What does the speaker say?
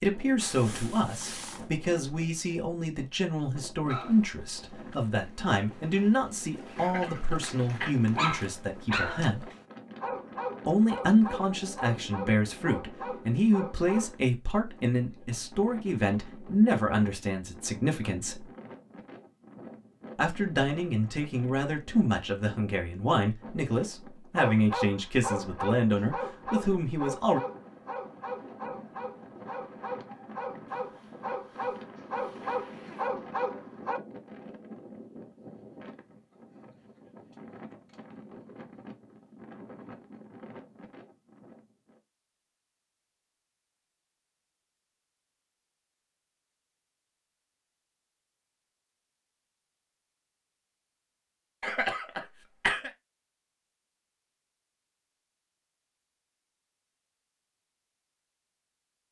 It appears so to us because we see only the general historic interest of that time and do not see all the personal human interests that people had. Only unconscious action bears fruit, and he who plays a part in an historic event never understands its significance. After dining and taking rather too much of the Hungarian wine, Nicholas, having exchanged kisses with the landowner, with whom he was already